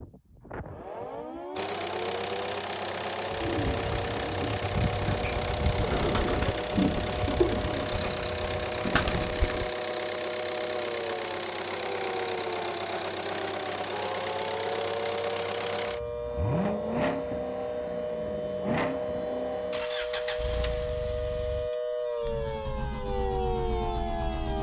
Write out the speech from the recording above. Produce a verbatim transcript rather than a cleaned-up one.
(no speech)